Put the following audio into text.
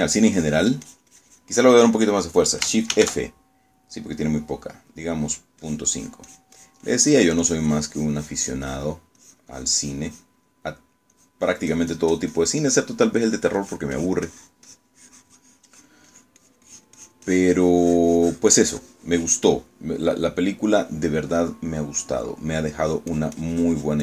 al cine en general, quizá le voy a dar un poquito más de fuerza. Shift F. Sí, porque tiene muy poca. Digamos 0.5. Le decía, yo no soy más que un aficionado al cine. A prácticamente todo tipo de cine, excepto tal vez el de terror porque me aburre. Pero pues eso, me gustó. La película de verdad me ha gustado. Me ha dejado una muy buena